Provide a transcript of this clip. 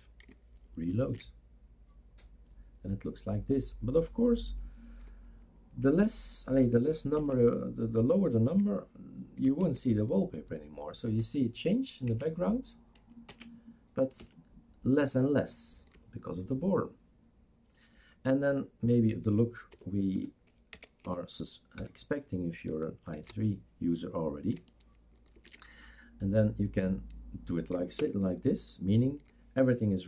reload, and it looks like this. But of course, the lower the number, you won't see the wallpaper anymore. So you see it change in the background, but less and less because of the border. And then maybe the look we are expecting if you're an i3 user already. And then you can do it like this, meaning everything is